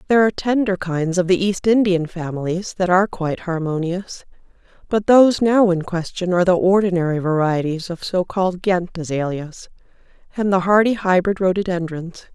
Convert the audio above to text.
There are tender kinds of the East Indian families that are quite harmonious, but those now in question are the ordinary varieties of so-called Ghent azaleas, and the hardy hybrid rhododendrons.